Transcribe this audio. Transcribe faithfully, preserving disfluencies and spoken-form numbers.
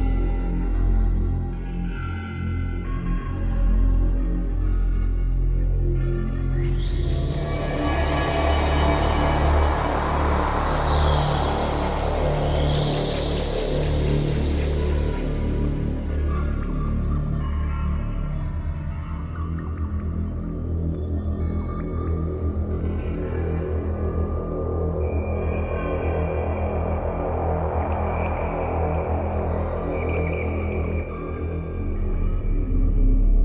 (no speech)